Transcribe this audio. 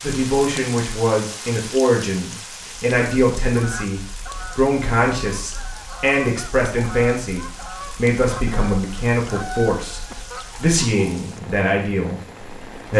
The devotion which was, in its origin, an ideal tendency, grown conscious, and expressed in fancy, may thus become a mechanical force, vitiating that ideal.